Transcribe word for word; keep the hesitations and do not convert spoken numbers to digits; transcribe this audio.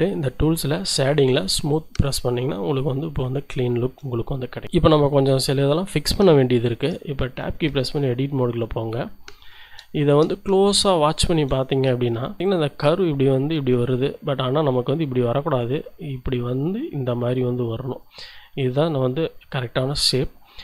இந்த டூல்ஸில் ஷேடிங்கில் smooth press பண்ணிங்கன்னா உங்களுக்கு வந்து இப்போ வந்து க்ளீன் லுக் உங்களுக்கு வந்து கிடைக்கும். இப்போ நம்ம கொஞ்சம் சில இதெல்லாம் ஃபிக்ஸ் பண்ண வேண்டியது இருக்குது. இப்போ டேப் கீ ப்ரெஸ் பண்ணி எடிட் மோடுக்குள்ளே போங்க. இதை வந்து க்ளோஸாக வாட்ச் பண்ணி பார்த்தீங்க அப்படின்னா இந்த கர்வ் இப்படி வந்து இப்படி வருது. பட் ஆனால் நமக்கு வந்து இப்படி வரக்கூடாது, இப்படி வந்து இந்த மாதிரி வந்து வரணும். இதுதான் வந்து கரெக்டான ஷேப்.